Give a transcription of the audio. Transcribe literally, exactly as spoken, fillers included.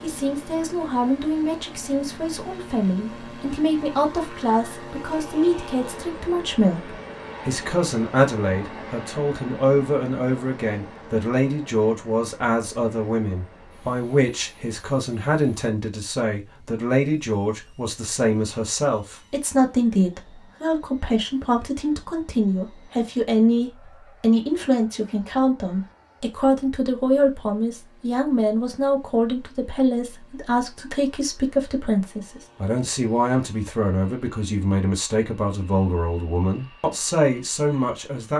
He thinks there is no harm in doing magic things for his own family, and he made me out of glass because the meat cats drink too much milk. His cousin Adelaide had told him over and over again that Lady George was as other women, by which his cousin had intended to say that Lady George was the same as herself. It's not indeed. Real compassion prompted him to continue. Have you any, any influence you can count on? According to the royal promise, the young man was now called into the palace and asked to take his pick of the princesses. I don't see why I'm to be thrown over because you've made a mistake about a vulgar old woman. Not say so much as that